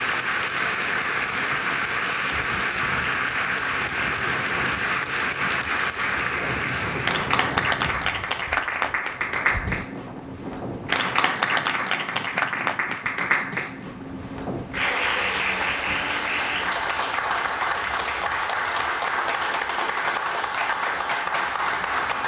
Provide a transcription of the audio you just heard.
(no speech)